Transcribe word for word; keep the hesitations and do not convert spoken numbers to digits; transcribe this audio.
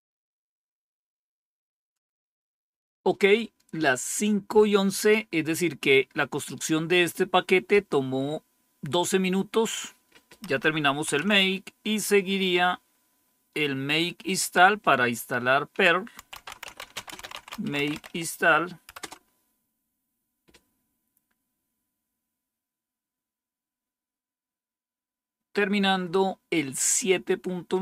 Ok, las cinco y once, es decir que la construcción de este paquete tomó doce minutos. Ya terminamos el make y seguiría el make install para instalar Perl. Make install. Terminando el siete punto